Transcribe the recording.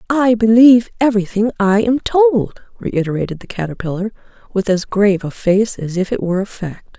"I believe everything I am told," reiterated the caterpillar, with as grave a face as if it were a fact.